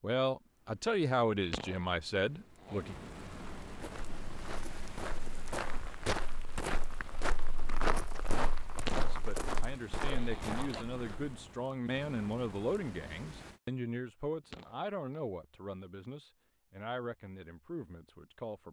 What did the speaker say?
Well, I'll tell you how it is, Jim, I said, looking. But I understand they can use another good, strong man in one of the loading gangs, engineers, poets, and I don't know what to run the business, and I reckon that improvements would call for